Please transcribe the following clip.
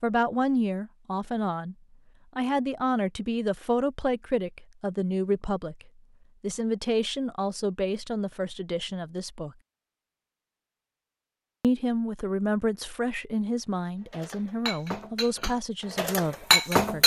For about 1 year, off and on, I had the honor to be the photoplay critic of the New Republic. This invitation also based on the first edition of this book. Meet him with a remembrance fresh in his mind, as in her own, of those passages of love at Redford.